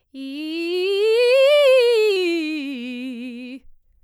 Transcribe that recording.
(no speech)